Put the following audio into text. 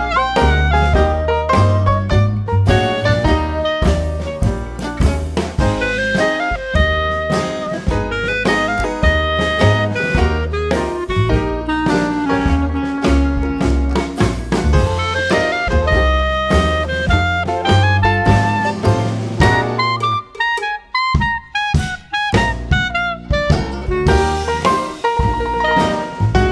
(no speech)